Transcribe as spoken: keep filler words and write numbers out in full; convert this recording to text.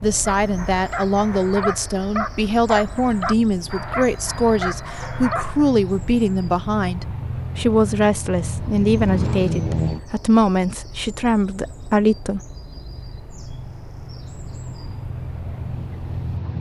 This side and that, along the livid stone, beheld I horned demons with great scourges, who cruelly were beating them behind. She was restless and even agitated. At moments she trembled a little.